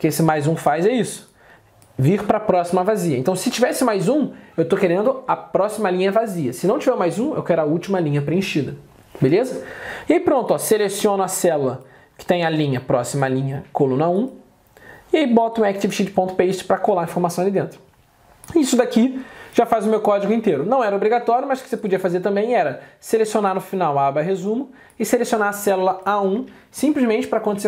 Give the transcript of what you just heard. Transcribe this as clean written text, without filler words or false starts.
que esse mais 1 faz é isso. Vir para a próxima vazia. Então, se tivesse mais 1, eu estou querendo a próxima linha vazia. Se não tiver mais 1, eu quero a última linha preenchida. Beleza? E aí pronto, ó, seleciono a célula que tem a linha, próxima linha, coluna 1. E aí boto um ActiveSheet.paste para colar a informação ali dentro. Isso daqui já faz o meu código inteiro. Não era obrigatório, mas o que você podia fazer também era selecionar no final a aba resumo e selecionar a célula A1, simplesmente para quando você